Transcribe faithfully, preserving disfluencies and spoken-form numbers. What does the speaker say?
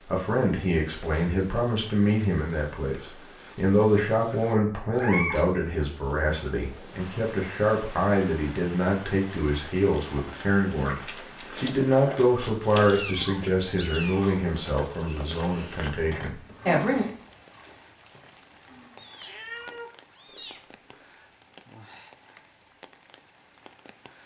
A friend, he explained, had promised to meet him in that place, and though the shopwoman plainly doubted his veracity, and kept a sharp eye that he did not take to his heels with Cairngorm, she did not go so far as to suggest his removing himself from the zone of temptation. Everett?